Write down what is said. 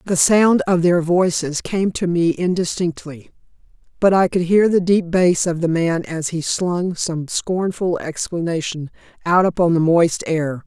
The sound of their voices came to me indistinctly, but I could hear the deep bass of the man as he slung some scornful exclamation out upon the moist air.